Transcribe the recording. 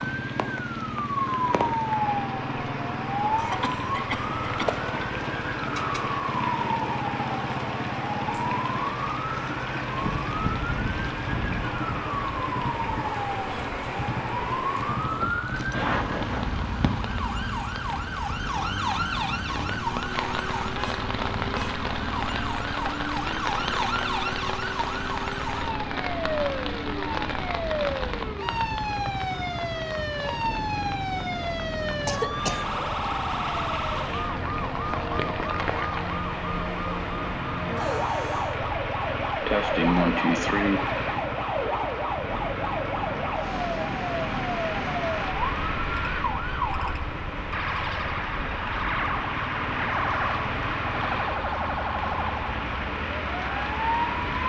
Testing 1, 2, 3.